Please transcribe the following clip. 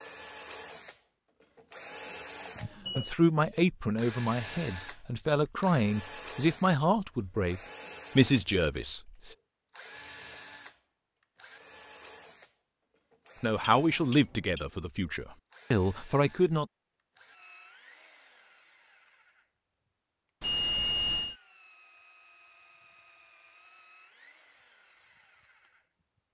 and threw my apron over my head and fell a-crying as if my heart would break. Mrs. Jervis. Know how we shall live together for the future. Ill, for I could not.